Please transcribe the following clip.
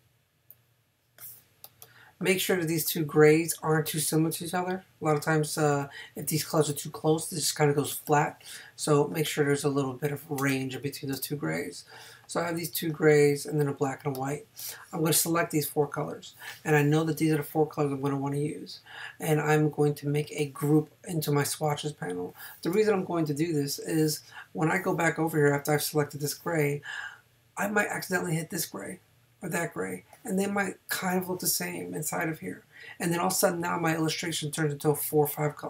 Make sure that these two grays aren't too similar to each other. A lot of times, if these colors are too close, this just kind of goes flat. So make sure there's a little bit of range between those two grays. So I have these two grays and then a black and a white. I'm going to select these 4 colors. And I know that these are the 4 colors I'm going to want to use. And I'm going to make a group into my swatches panel. The reason I'm going to do this is when I go back over here after I've selected this gray, I might accidentally hit this gray or that gray, and they might kind of look the same inside of here. And then all of a sudden now my illustration turns into a 4 or 5 color.